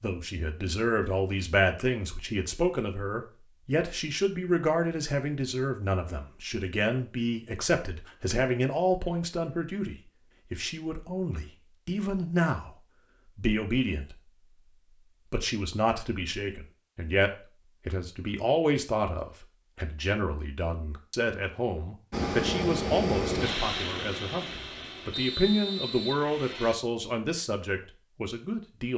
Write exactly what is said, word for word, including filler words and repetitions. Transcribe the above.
Though she had deserved all these bad things which he had spoken of her, yet she should be regarded as having deserved none of them, should again be accepted as having in all points done her duty, if she would only, even now, be obedient. But she was not to be shaken. And yet it is to be always thought of, and generally done said at home, that she was almost as popular as her husband. But the opinion of the world at Brussels on this subject was a good deal